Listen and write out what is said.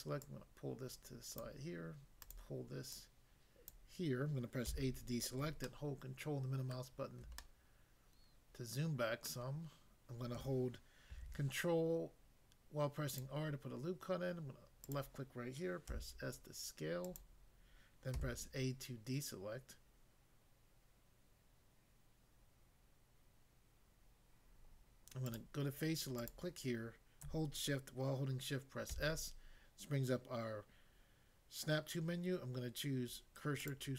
select, I'm going to pull this to the side here, pull this here. I'm going to press A to deselect it, hold Control and the middle mouse button to zoom back some. I'm going to hold Control while pressing R to put a loop cut in. I'm going to left click right here, press S to scale, then press A to deselect. I'm going to go to Phase Select, click here, hold Shift, while holding Shift press S. This brings up our Snap to menu. I'm going to choose Cursor to